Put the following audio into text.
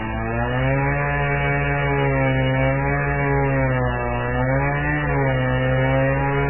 (no speech)